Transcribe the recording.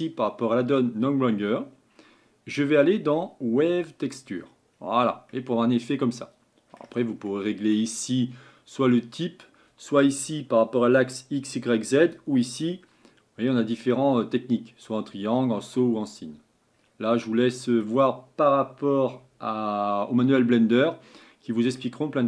par rapport à la donne longue longueur, je vais aller dans Wave Texture. Voilà, et pour avoir un effet comme ça. Après, vous pourrez régler ici soit le type, soit ici par rapport à l'axe X, Y, Z, ou ici, vous voyez, on a différentes techniques, soit en triangle, en saut ou en signe. Là, je vous laisse voir par rapport au manuel Blender qui vous expliqueront plein de